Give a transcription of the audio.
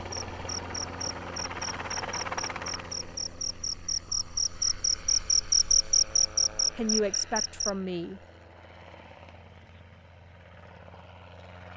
Can you expect from me?